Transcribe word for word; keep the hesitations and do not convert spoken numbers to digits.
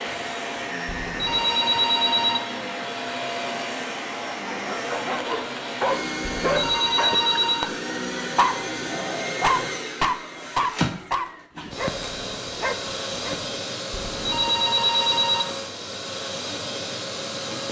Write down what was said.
(no speech)